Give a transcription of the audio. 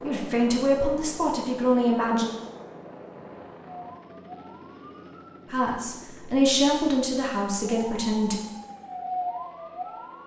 You'd faint away upon the spot if you could only imagine has, and he shambled into the house again, pretending to